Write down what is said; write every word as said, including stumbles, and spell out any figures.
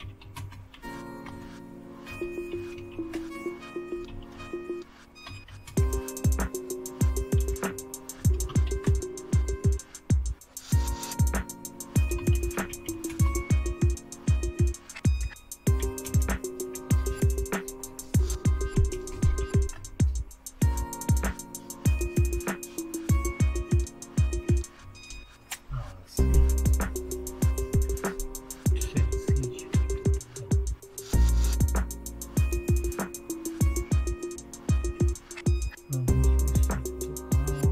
(no speech)